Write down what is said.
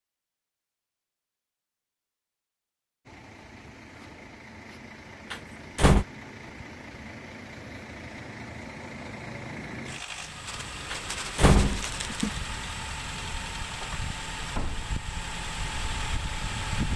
(no speech)